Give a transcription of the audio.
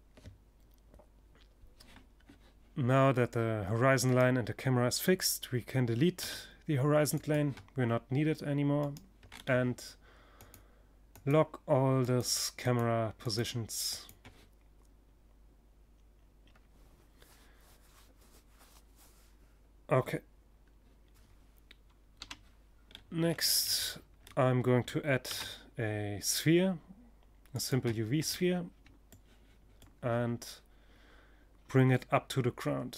Now that the horizon line and the camera is fixed, we can delete the horizon plane. We're not needed anymore. And lock all those camera positions. Okay. Next, I'm going to add a sphere, a simple UV sphere, and bring it up to the ground.